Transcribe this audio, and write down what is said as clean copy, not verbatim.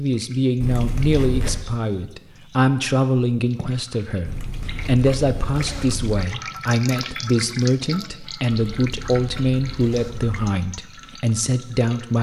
This being now nearly expired, I'm traveling in quest of her, and as I passed this way, I met this merchant and the good old man who left behind, and sat down by